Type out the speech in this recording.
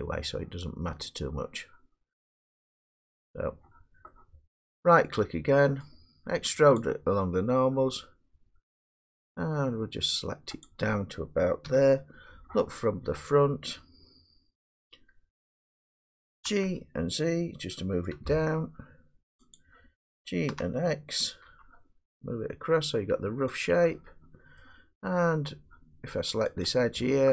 anyway, so it doesn't matter too much. So right click again, extrude it along the normals, and we'll just select it down to about there. Look from the front, G and Z just to move it down, G and X, move it across so you got the rough shape. And if I select this edge here,